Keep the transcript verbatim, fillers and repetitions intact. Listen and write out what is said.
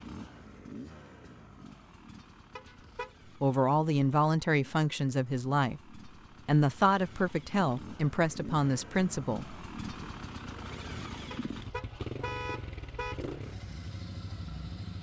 over all the involuntary functions of his life, and the thought of perfect health impressed upon this principle.